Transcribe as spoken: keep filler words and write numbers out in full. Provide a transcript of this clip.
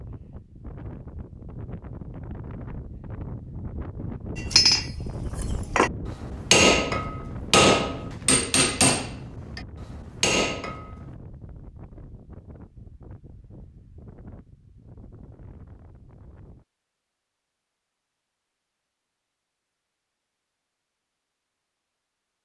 (no speech)